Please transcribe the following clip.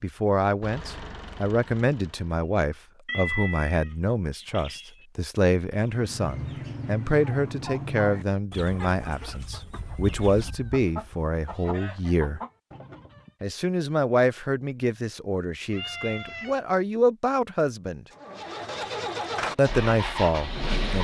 Before I went, I recommended to my wife, of whom I had no mistrust, the slave and her son, and prayed her to take care of them during my absence, which was to be for a whole year. As soon as my wife heard me give this order, she exclaimed, "What are you about, husband?" Let the knife fall,